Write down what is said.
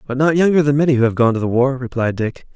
"But not younger than many who have gone to the war," replied Dick.